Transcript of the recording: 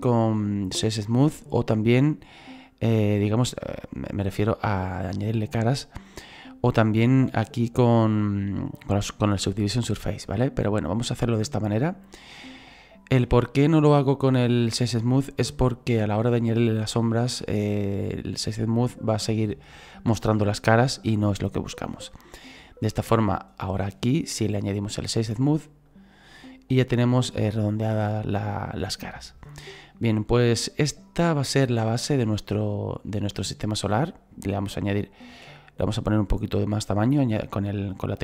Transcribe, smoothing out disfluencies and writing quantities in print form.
con CS Smooth, o también, digamos, me refiero a añadirle caras, o también aquí con el Subdivision Surface, ¿vale? Pero bueno, vamos a hacerlo de esta manera. El por qué no lo hago con el CS Smooth es porque a la hora de añadirle las sombras, el CS Smooth va a seguir mostrando las caras y no es lo que buscamos. De esta forma, ahora aquí sí le añadimos el CS Smooth y ya tenemos redondeadas las caras. Bien, pues esta va a ser la base de nuestro sistema solar. Le vamos a añadir, le vamos a poner un poquito de más tamaño con la